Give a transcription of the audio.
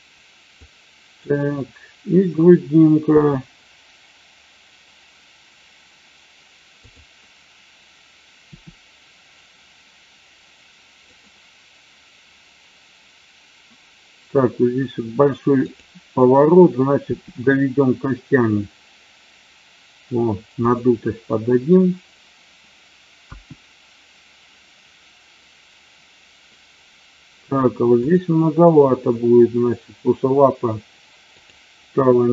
Так, и грудинка. Так, вот здесь вот большой поворот, значит, доведем костями. Вот, надутость подадим. Так, а вот здесь многовато будет, значит, пусовато стало